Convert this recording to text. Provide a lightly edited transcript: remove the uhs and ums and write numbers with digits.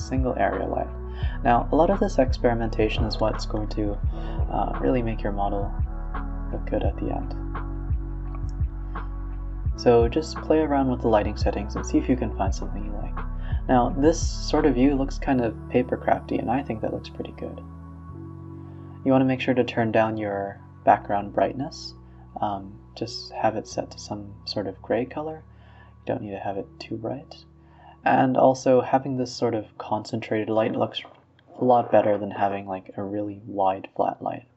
single area light. Now, a lot of this experimentation is what's going to really make your model look good at the end. So just play around with the lighting settings and see if you can find something you like. Now, this sort of view looks kind of papercrafty, and I think that looks pretty good. You want to make sure to turn down your background brightness. Just have it set to some sort of gray color. You don't need to have it too bright. And also, having this sort of concentrated light looks a lot better than having like a really wide flat light.